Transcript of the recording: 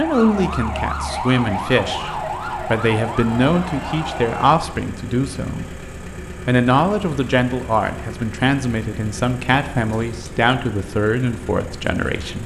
Not only can cats swim and fish, but they have been known to teach their offspring to do so. And a knowledge of the gentle art has been transmitted in some cat families down to the 3rd and 4th generation.